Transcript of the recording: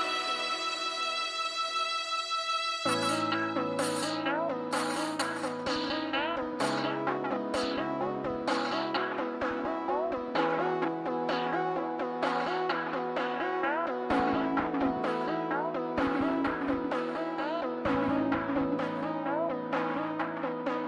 (no speech)